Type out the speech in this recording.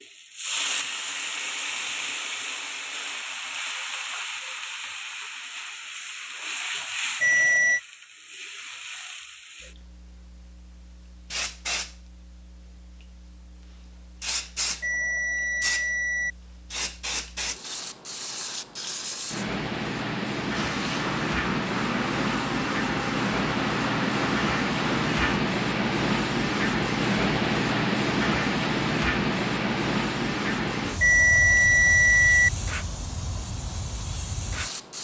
(no speech)